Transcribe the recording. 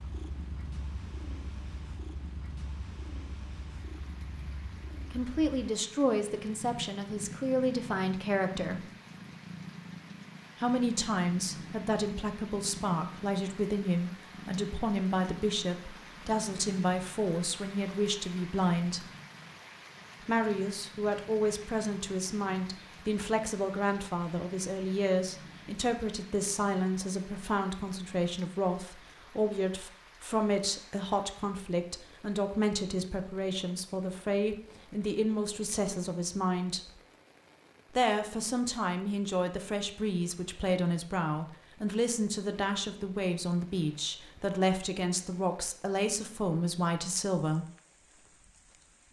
completely destroys the conception of his clearly defined character. How many times had that implacable spark lighted within him and upon him by the bishop, dazzled him by force when he had wished to be blind. Marius, who had always present to his mind the inflexible grandfather of his early years, interpreted this silence as a profound concentration of wrath, albeit from it a hot conflict, and augmented his preparations for the fray in the inmost recesses of his mind. There, for some time, he enjoyed the fresh breeze which played on his brow, and listened to the dash of the waves on the beach that left against the rocks a lace of foam as white as silver.